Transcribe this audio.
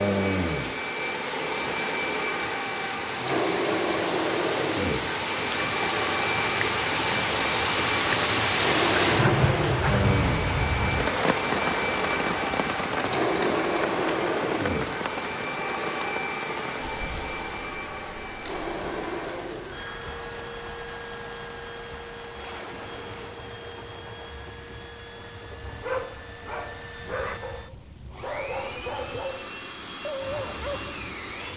(no speech)